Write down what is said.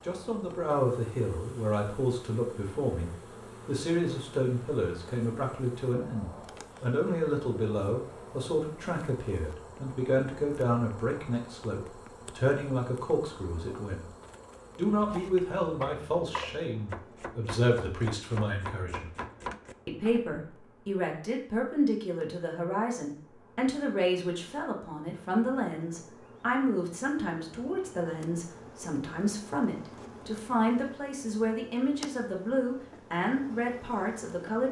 Just on the brow of the hill, where I paused to look before me, the series of stone pillars came abruptly to an end, and only a little below, a sort of track appeared, and began to go down a breakneck slope, turning like a corkscrew as it went. "Do not be withheld by false shame," observed the priest for my encouragement. Paper, erected perpendicular to the horizon, and to the rays which fell upon it from the lens, I moved sometimes towards the lens, sometimes from it, to find the places where the images of the blue and red parts of the colored